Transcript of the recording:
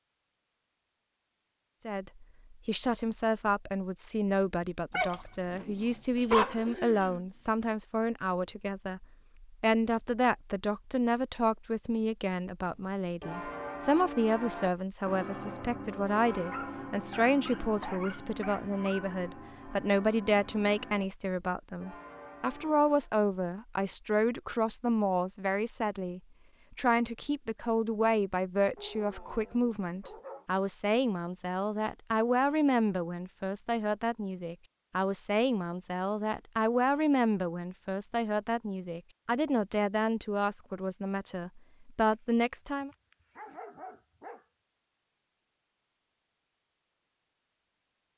Said he shut himself up and would see nobody but the doctor, who used to be with him alone, sometimes for an hour together. And after that, the doctor never talked with me again about my lady. Some of the other servants, however, suspected what I did, and strange reports were whispered about the neighborhood, but nobody dared to make any stir about them. After all was over, I strode across the moors very sadly, trying to keep the cold away by virtue of quick movement. I was saying, Mamselle, that I well remember when first I heard that music. I did not dare then to ask what was the matter, but the next time